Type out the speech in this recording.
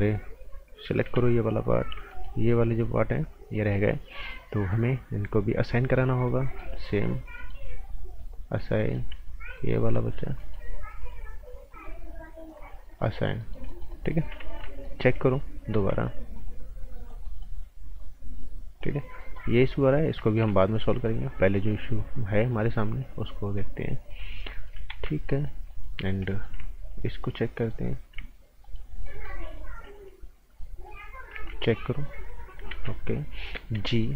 Select करो ये वाला पार्ट, ये वाले जो पार्ट हैं ये रह गए, तो हमें इनको भी असाइन कराना होगा। सेम असाइन, ये वाला बच्चा असाइन, ठीक है। चेक करो दोबारा, ठीक है। ये इशू आ रहा है, इसको भी हम बाद में सॉल्व करेंगे, पहले जो इशू है हमारे सामने उसको देखते हैं, ठीक है। एंड इसको चेक करते हैं, चेक करो, ओके जी